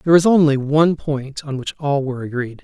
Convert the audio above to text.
There was only one point on which all were agreed.